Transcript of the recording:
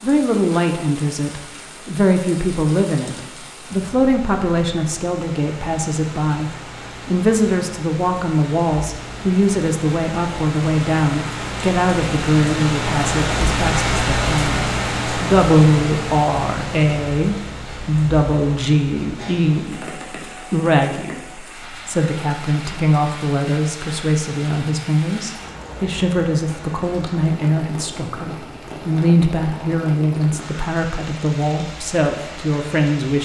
Very little light enters it. Very few people live in it. The floating population of Skeldergate passes it by, and visitors to the walk on the walls, who use it as the way up or the way down, get out of the dreary little passage as fast as they can. W-R-A-G-G-E. Raggy, said the captain, ticking off the letters persuasively on his fingers. He shivered as if the cold night air had struck her, and leaned back wearily against the parapet of the wall. So, to your friend's wish